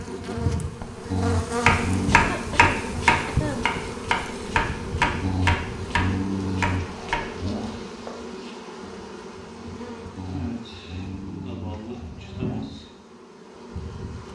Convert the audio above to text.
(no speech)